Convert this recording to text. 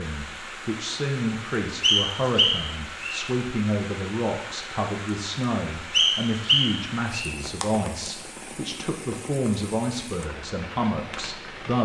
which soon increased to a hurricane sweeping over the rocks covered with snow and the huge masses of ice, which took the forms of icebergs and hummocks